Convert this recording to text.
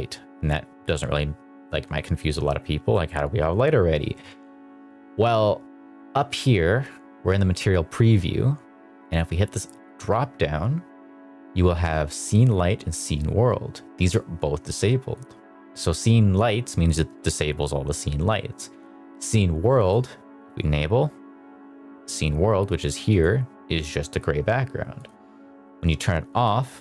And that doesn't really, like, might confuse a lot of people. Like, how do we have light already? Well, up here, we're in the material preview. And if we hit this drop down, you will have scene light and scene world. These are both disabled. So scene lights means it disables all the scene lights. Scene world, we enable. Scene world, which is here, is just a gray background. When you turn it off,